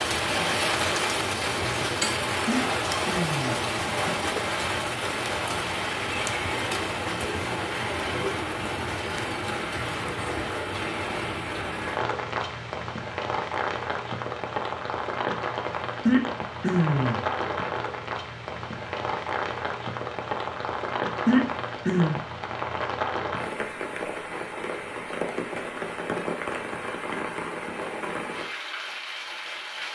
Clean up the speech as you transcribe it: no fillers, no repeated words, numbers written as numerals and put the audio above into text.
(no speech)